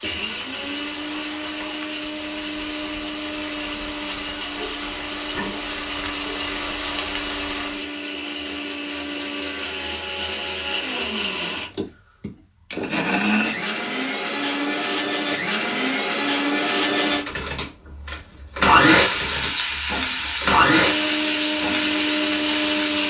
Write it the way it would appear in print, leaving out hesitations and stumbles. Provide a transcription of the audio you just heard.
(no speech)